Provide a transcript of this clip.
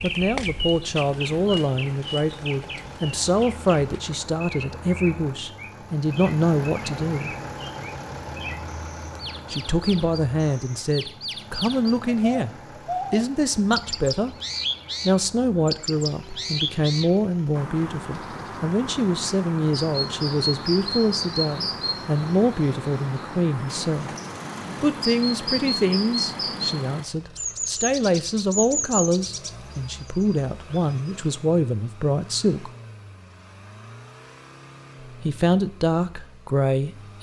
But now the poor child was all alone in the great wood, and so afraid that she started at every bush, and did not know what to do. She took him by the hand and said, "Come and look in here. Isn't this much better?" Now Snow White grew up and became more and more beautiful, and when she was 7 years old she was as beautiful as the day, and more beautiful than the Queen herself. "Good things, pretty things," she answered. "Stay laces of all colours," and she pulled out one which was woven of bright silk. He found it dark, grey